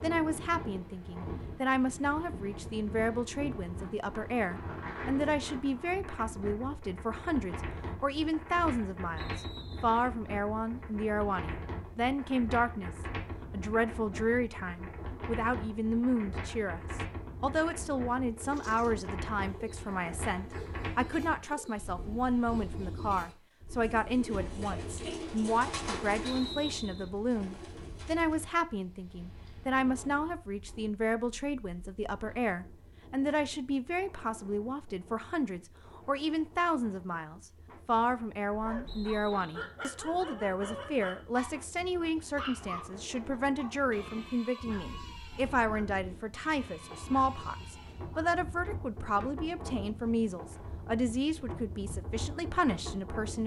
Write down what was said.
Then I was happy in thinking that I must now have reached the invariable trade winds of the upper air, and that I should be very possibly wafted for hundreds or even thousands of miles, far from Erewhon and the Erewhoni. Then came darkness, a dreadful dreary time, without even the moon to cheer us. Although it still wanted some hours of the time fixed for my ascent, I could not trust myself one moment from the car, so I got into it at once, and watched the gradual inflation of the balloon. Then I was happy in thinking that I must now have reached the invariable trade winds of the upper air, and that I should be very possibly wafted for hundreds or even thousands of miles, far from Erewhon and the Erewhoni. I was told that there was a fear lest extenuating circumstances should prevent a jury from convicting me if I were indicted for typhus or smallpox, but that a verdict would probably be obtained for measles, a disease which could be sufficiently punished in a person